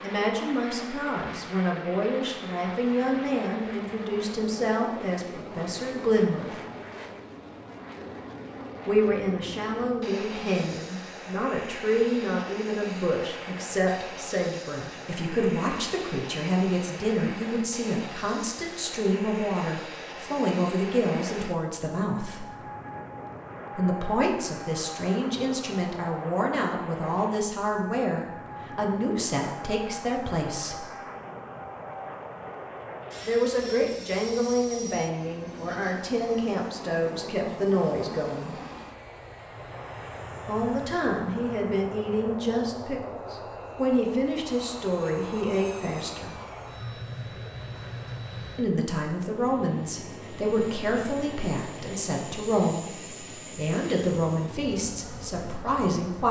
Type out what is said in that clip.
Imagine my surprise when a boyish, laughing young man introduced himself as Professor Glenwood. We were in a shallow little canyon. Not a tree, not even a bush, except sagebrush. If you could watch the creature having its dinner, you would see a constant stream of water flowing over the gills and towards the mouth. When the points of this strange instrument are worn out with all this hard wear, a new set takes their place. There was a great jangling and banging, for our tin camp stoves kept the noise going. All the time he had been eating just pickles. When he finished his story, he ate faster. In the time of the Romans, they were carefully packed and sent to Rome. And at the Roman feasts, surprising